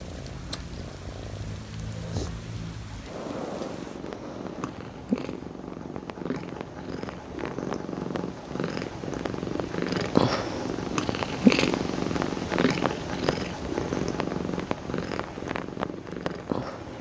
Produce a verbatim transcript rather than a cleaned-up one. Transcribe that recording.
(no speech)